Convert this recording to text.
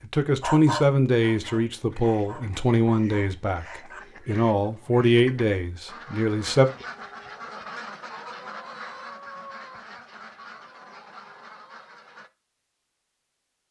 It took us 27 days to reach the pole and 21 days back. In all, 48 days, nearly 7.